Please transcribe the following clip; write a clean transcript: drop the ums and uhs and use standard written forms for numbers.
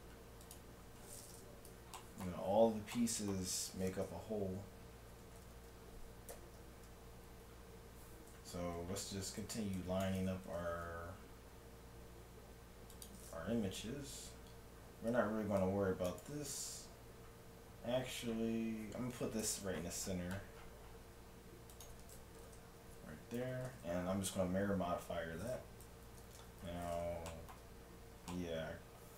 And all the pieces make up a whole. So let's just continue lining up our images. We're not really going to worry about this. Actually, I'm going to put this right in the center. Right there. And I'm just going to mirror modifier that. Now, yeah,